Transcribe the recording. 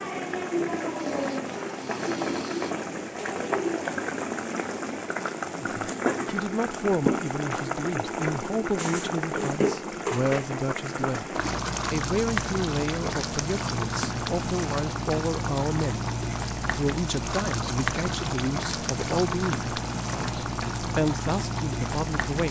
He did not form even in his dreams, in hope of reaching the heights where the Duchess dwelt. A very thin layer of forgetfulness often lies over our memory, through which at times we catch a glimpse of all beneath, and thus keep the public awake.